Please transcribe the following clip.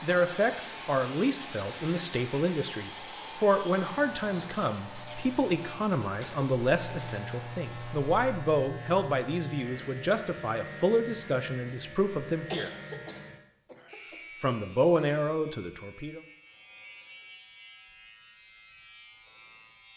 Their effects are least felt in the staple industries, for when hard times come, people economize on the less essential thing. The wide vogue held by these views would justify a fuller discussion and disproof of them here. From the bow and arrow to the torpedo.